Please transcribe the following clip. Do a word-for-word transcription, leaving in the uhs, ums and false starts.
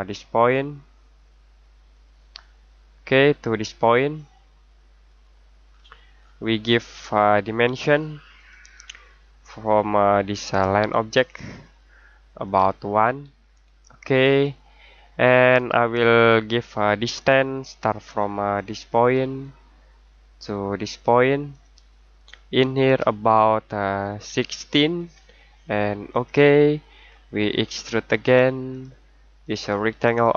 this point. Okay, to this point we give uh, dimension from uh, this uh, line object about one. Okay, and I will give uh, distance start from uh, this point to this point in here about uh, sixteen. And okay, we extrude again this uh, rectangle